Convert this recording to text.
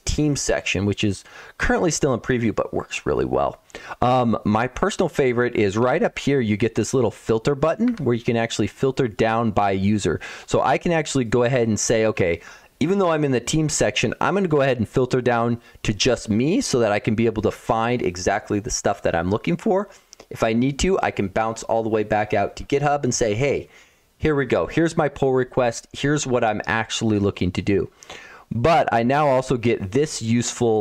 team section, which is currently still in preview but works really well. My personal favorite is right up here. You get this little filter button where you can actually filter down by user. So I can actually go ahead and say, okay, even though I'm in the team section, I'm going to go ahead and filter down to just me so that I can be able to find exactly the stuff that I'm looking for. If I need to, I can bounce all the way back out to GitHub and say, hey, here we go. Here's my pull request. Here's what I'm actually looking to do. But I now also get this useful